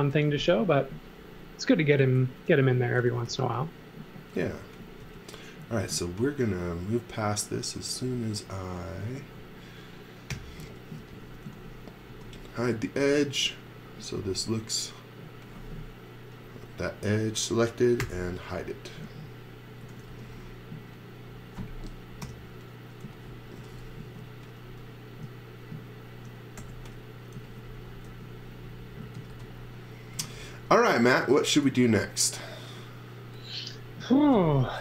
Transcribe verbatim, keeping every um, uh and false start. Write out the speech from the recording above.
thing to show, but it's good to get him get him in there every once in a while. Yeah. All right, so we're gonna move past this as soon as I hide the edge. So this looks that edge selected, and hide it. All right, Matt, what should we do next? Oh,